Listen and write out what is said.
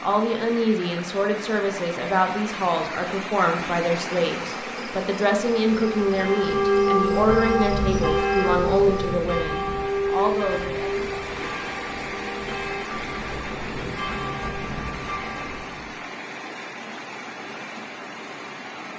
All the uneasy and sordid services about these halls are performed by their slaves, but the dressing and cooking their meat, and the ordering their tables, belong only to the women. All those of every...